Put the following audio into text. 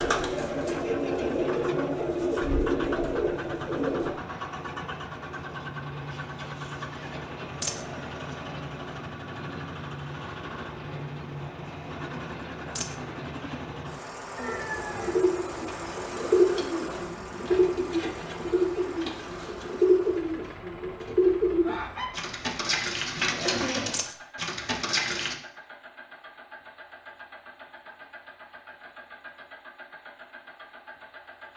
(no speech)